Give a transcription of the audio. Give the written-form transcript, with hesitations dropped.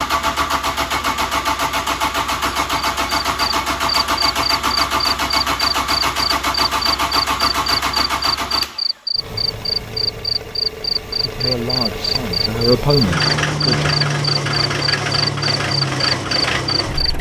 A large sum to her opponent.